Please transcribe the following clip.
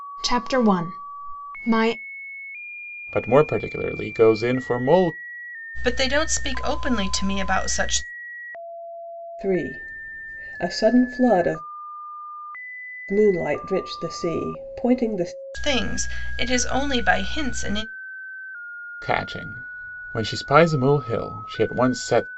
CHAPTER I. But more particularly goes in for mole. But they don't speak openly to me about such. 3. A sudden flood of moonlight drenched the sea, pointing the things. It is only by hints and catching. When she spies a mole hill, she at once sets